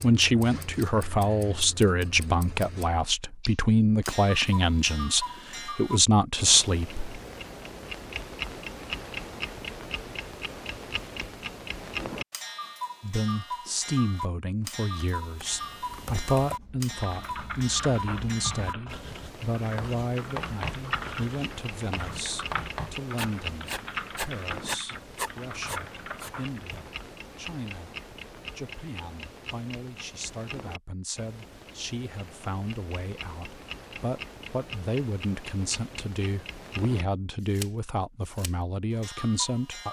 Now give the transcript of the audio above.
When she went to her foul steerage bunk at last, between the clashing engines, it was not to sleep. Been steamboating for years. I thought and thought, and studied, but I arrived at nothing. We went to Venice, to London, Paris, Russia, India, China, Japan. Finally, she started up and said she had found a way out. But what they wouldn't consent to do, we had to do without the formality of consent.